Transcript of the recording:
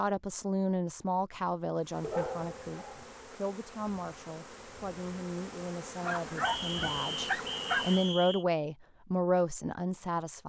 bought up a saloon in a small cow village on Quintana Creek, killed the town marshal, plugging him neatly in the center of his tin badge, and then rode away, morose and unsatisfied.